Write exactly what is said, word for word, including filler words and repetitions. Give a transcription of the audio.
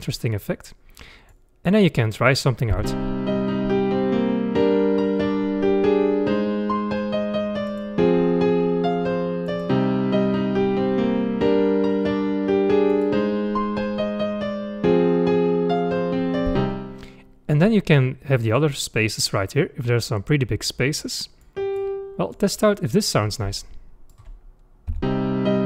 Interesting effect. And then you can try something out. And then you can have the other spaces right here, if there's some pretty big spaces. Well, test out if this sounds nice.